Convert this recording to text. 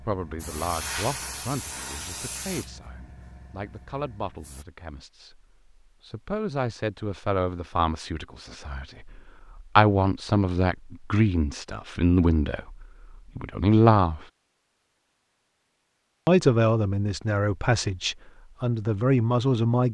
Probably the large rock front is the trade sign, like the colored bottles at a chemist's. Suppose I said to a fellow of the Pharmaceutical Society, "I want some of that green stuff in the window." He would only laugh. The light of Eldham in this narrow passage, under the very muzzles of my